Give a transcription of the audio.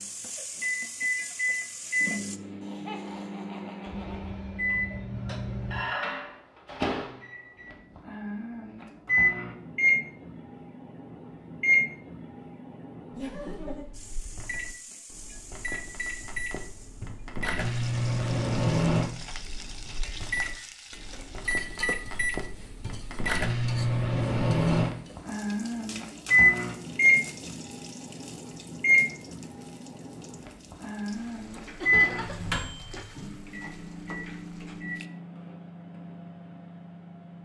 (no speech)